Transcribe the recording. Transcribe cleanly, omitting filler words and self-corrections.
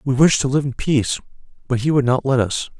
We wish to live in peace, but he would not let us.